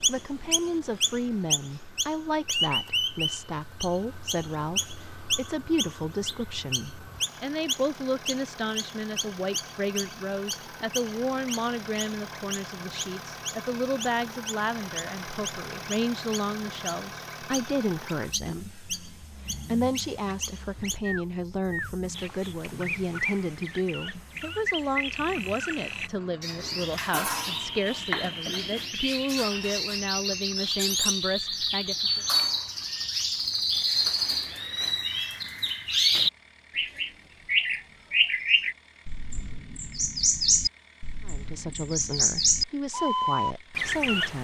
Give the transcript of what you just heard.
The companions of free men. I like that, Miss Stackpole, said Ralph. It's a beautiful description. And they both looked in astonishment at the white, fragrant rose, at the worn monogram in the corners of the sheets, at the little bags of lavender and potpourri ranged along the shelves. I did encourage them. And then she asked if her companion had learned from Mr. Goodwood what he intended to do. It was a long time, wasn't it, to live in this little house and scarcely ever leave it. The people who owned it were now living in the same cumbrous, magnificent... to such a listener. He was so quiet, so intent.